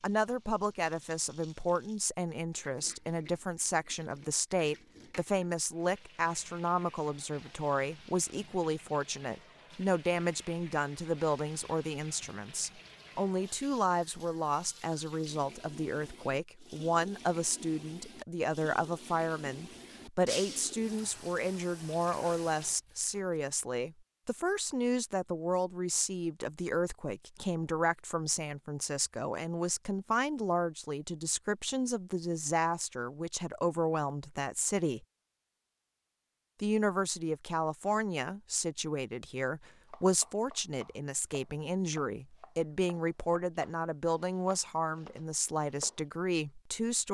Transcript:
Another public edifice of importance and interest in a different section of the state, the famous Lick Astronomical Observatory, was equally fortunate, no damage being done to the buildings or the instruments. Only 2 lives were lost as a result of the earthquake, one of a student, the other of a fireman, but 8 students were injured more or less seriously. The first news that the world received of the earthquake came direct from San Francisco and was confined largely to descriptions of the disaster which had overwhelmed that city. The University of California, situated here, was fortunate in escaping injury, it being reported that not a building was harmed in the slightest degree. 2